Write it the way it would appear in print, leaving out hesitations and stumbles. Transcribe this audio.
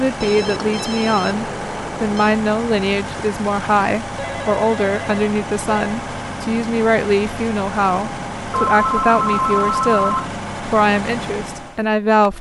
it be that leads me on, then mine no lineage is more high, or older underneath the sun. To use me rightly few know how, to act without me fewer still, for I am interest, and I vow